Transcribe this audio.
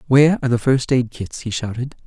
"Where are the first aid kits?" he shouted.